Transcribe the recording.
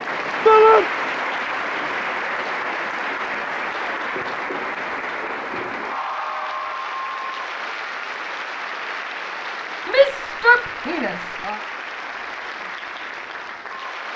Mr. Penis.